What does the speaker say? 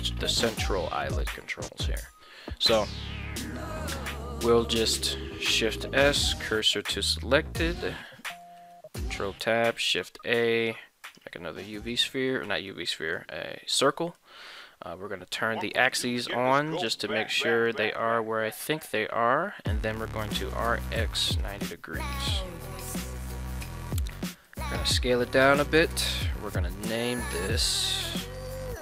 the central eyelid controls here. So we'll just Shift S, cursor to selected, Control Tab, Shift A, make another UV sphere, or not UV sphere, a circle. We're going to turn the axes on just to make sure they are where I think they are, and then we're going to RX 90 degrees. We're going to scale it down a bit. We're going to name this